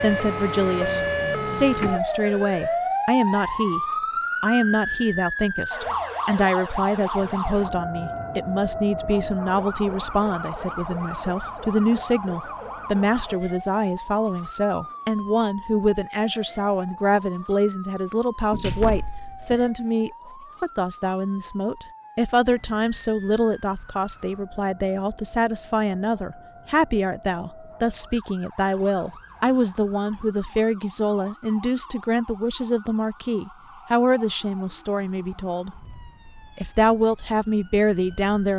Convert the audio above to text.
Then said Virgilius, "Say to him straightway, I am not he thou thinkest." And I replied as was imposed on me. It must needs be some novelty respond, I said within myself, to the new signal. The master with his eye is following so. And one, who with an azure sow and graven emblazoned had his little pouch of white, said unto me, "What dost thou in this mote?" "If other times so little it doth cost thee," replied they all, "to satisfy another, happy art thou, thus speaking at thy will." I was the one who the fair Gisola induced to grant the wishes of the Marquis, howe'er this shameless story may be told. If thou wilt have me bear thee down there